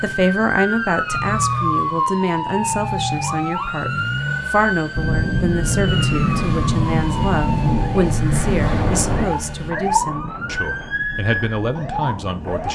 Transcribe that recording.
The favor I am about to ask from you will demand unselfishness on your part, far nobler than the servitude to which a man's love, when sincere, is supposed to reduce him. Sure. And had been 11 times on board the